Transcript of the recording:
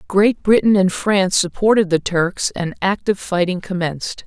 Great Britain and France supported the Turks and active fighting commenced.